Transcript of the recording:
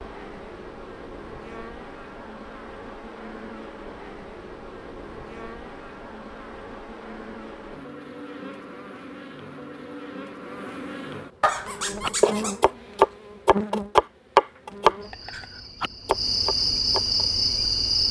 (no speech)